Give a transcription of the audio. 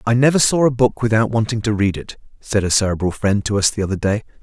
"I never saw a book without wanting to read it," said a cerebral friend to us the other day.